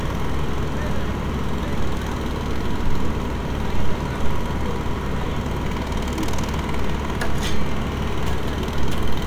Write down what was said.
(no speech)